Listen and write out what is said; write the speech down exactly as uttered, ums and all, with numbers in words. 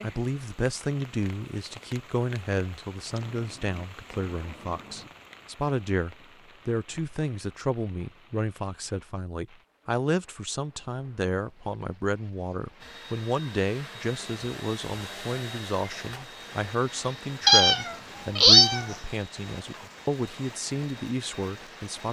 I believe the best thing to do is to keep going ahead until the sun goes down to clear Running Fox. Spotted Deer, there are two things that trouble me, Running Fox said finally. I lived for some time there upon my bread and water, when one day, just as it was on the point of exhaustion, I heard something tread, and breathing and panting as it. Oh, what he had seen to the eastward, and Spotted